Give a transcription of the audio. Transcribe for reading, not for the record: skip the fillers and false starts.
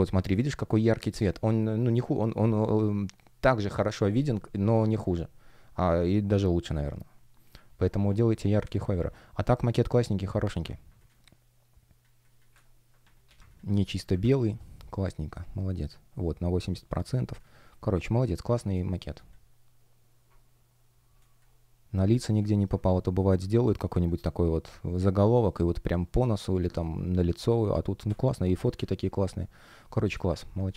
Вот смотри, видишь, какой яркий цвет. Он, он также хорошо виден, но не хуже. И даже лучше, наверное. Поэтому делайте яркие ховеры. А так макет классненький, хорошенький. Не чисто белый. Классненько. Молодец. Вот, на 80%. Короче, молодец. Классный макет. На лица нигде не попало. То бывает сделают какой-нибудь такой вот заголовок, и вот прям по носу или там на лицо. А тут, ну, классно. И фотки такие классные. Короче, класс. Молодец.